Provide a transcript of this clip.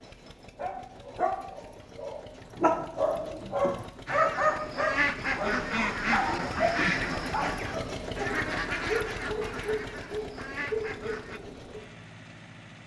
(no speech)